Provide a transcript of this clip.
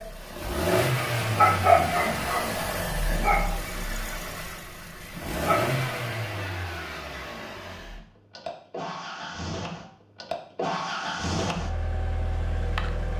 (no speech)